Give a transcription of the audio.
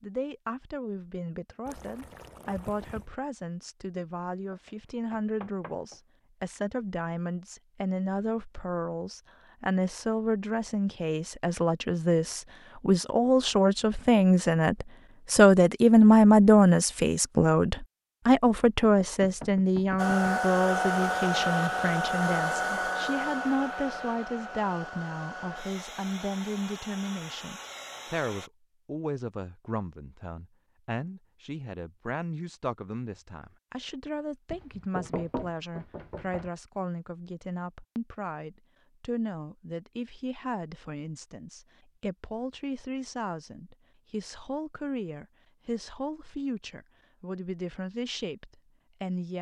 The day after we've been betrothed, I bought her presents to the value of 1,500 rubles, a set of diamonds and another of pearls, and a silver dressing case as large as this, with all sorts of things in it, so that even my Madonna's face glowed. I offered to assist in the young girl's education in French and dancing. She had not the slightest doubt now of his unbending determination. Clara was always of a grumbling tone, and she had a brand new stock of them this time. I should rather think it must be a pleasure, cried Raskolnikov, getting up in pride, to know that if he had, for instance, a paltry 3,000, his whole career, his whole future, would be differently shaped, and yet